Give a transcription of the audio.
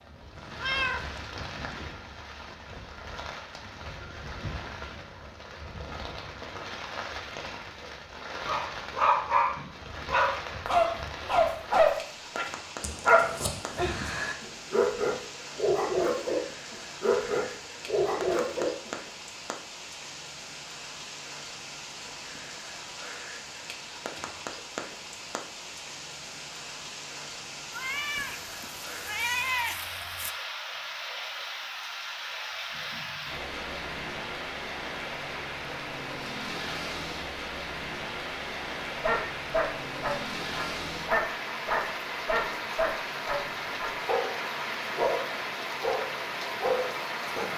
(no speech)